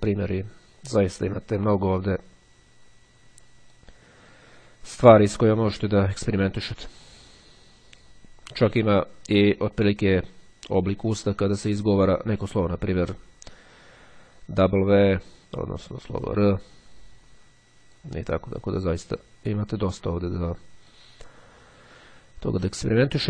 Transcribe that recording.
primjeri. Zaista imate mnogo ovdje stvari s kojima možete da eksperimentišete. Čak ima i otprilike oblik usta kada se izgovara neko slovo, na primjer W, odnosno slovo R, i tako da zaista imate dosta ovdje toga da eksperimentišete.